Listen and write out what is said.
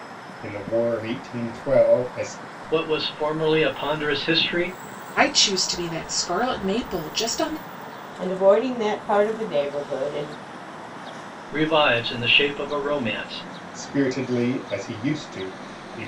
in the War of 1812. As what was formerly a ponderous history, I choose to be that scarlet maple just on and avoiding that part of the neighborhood and revives in the shape of a romance, spiritedly as he used to,